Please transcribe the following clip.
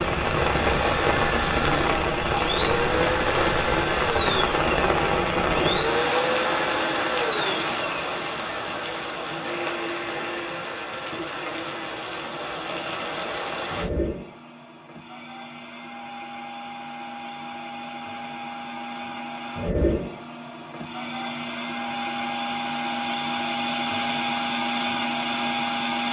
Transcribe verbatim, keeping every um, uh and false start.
(no speech)